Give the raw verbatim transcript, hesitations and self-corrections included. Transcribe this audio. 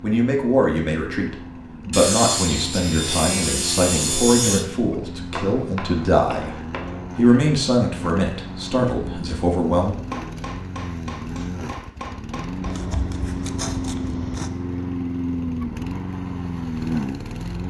When you make war, you may retreat, but not when you spend your time in inciting poor ignorant fools to kill and to die. He remained silent for a minute, startled, as if overwhelmed.